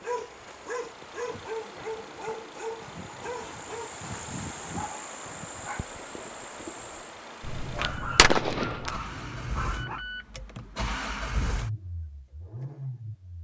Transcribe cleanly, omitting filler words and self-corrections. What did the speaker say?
(no speech)